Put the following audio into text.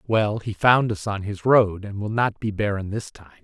Well, he found us on his road, and will not be barren this time.